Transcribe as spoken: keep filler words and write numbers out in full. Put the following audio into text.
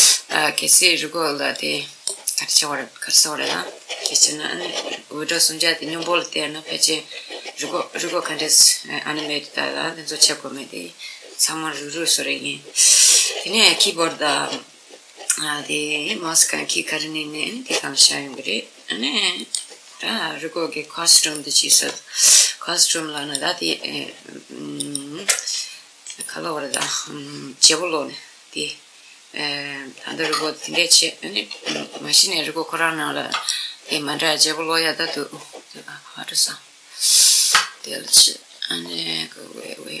che si ricorda di carciore carciore da che c'è udo sunjati non volte na pece rigo rigo candes animate da dentro c'è come di samar ru soregi ne keyboard da di mouse ki karne ne di kamshayum gri ne da rigo ke costume di chisa costume la na da di color da chevolone di tanda rigo tindeche ne machine rigo korana la e mandra chevoloya da tu harusa delch ane ko we we